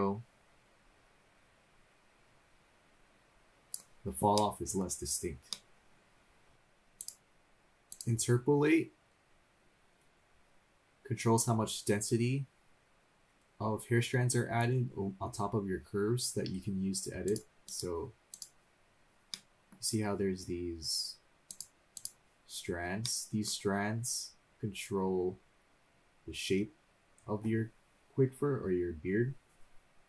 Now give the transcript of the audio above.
the fall off is less distinct. Interpolate controls how much density of hair strands are added on top of your curves that you can use to edit. So you see how there's these strands. These strands control the shape of your quick fur or your beard.